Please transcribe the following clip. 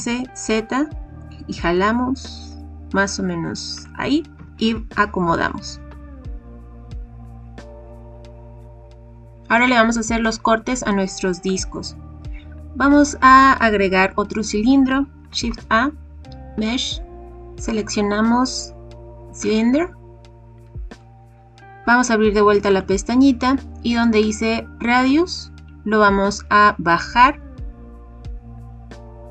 Z y jalamos más o menos ahí y acomodamos. Ahora le vamos a hacer los cortes a nuestros discos. Vamos a agregar otro cilindro, Shift A, Mesh, seleccionamos Cylinder. Vamos a abrir de vuelta la pestañita y donde dice Radius lo vamos a bajar